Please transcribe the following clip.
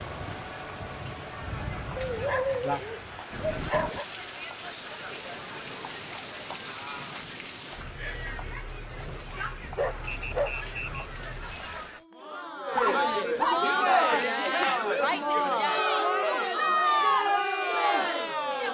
Black. Write it down.